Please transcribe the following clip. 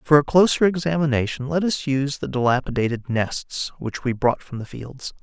For a closer examination, let us use the dilapidated nests which we brought from the fields.